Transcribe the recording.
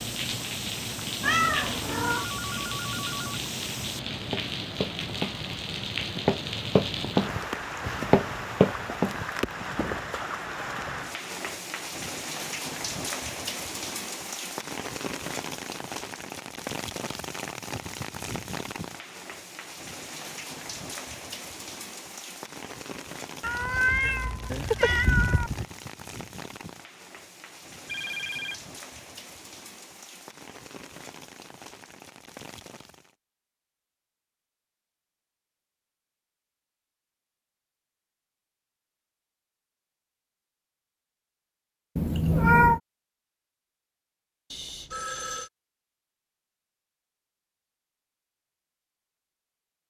(no speech)